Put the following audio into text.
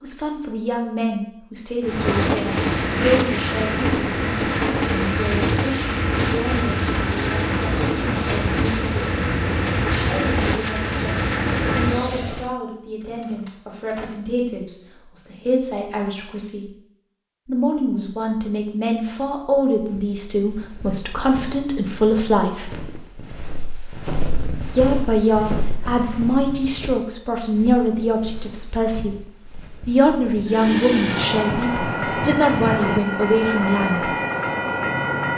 It was fun for the young men who stayed the day there, playing the shared picnic, where the fish warmed them and they learned how to eat them easily. The sheriff was amongst them, and he was always proud of the attendance of representatives of the hillside aristocracy. The morning was one to make men far older than these two most confident and full of life. Yard by yard, Ab's mighty strokes brought him nearer the object of his pursuit. The ordinary young woman of Shell People did not want to win away from land.